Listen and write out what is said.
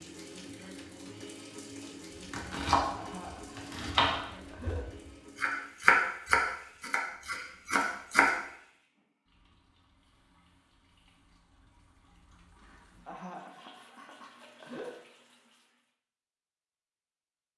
(no speech)